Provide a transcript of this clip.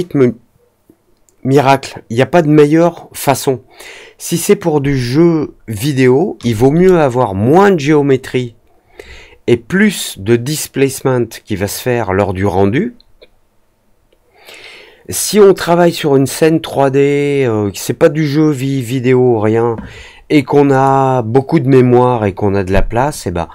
rythme miracle. Il n'y a pas de meilleure façon. Si c'est pour du jeu vidéo, il vaut mieux avoir moins de géométrie et plus de displacement qui va se faire lors du rendu. Si on travaille sur une scène 3D, c'est pas du jeu vidéo, rien, et qu'on a beaucoup de mémoire et qu'on a de la place, et ben